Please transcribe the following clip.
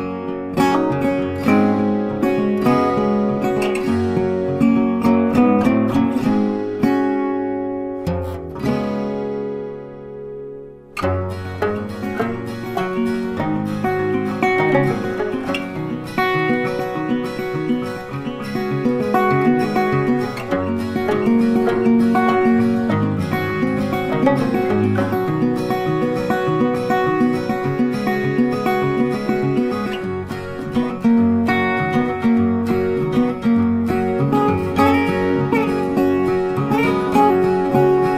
(no speech)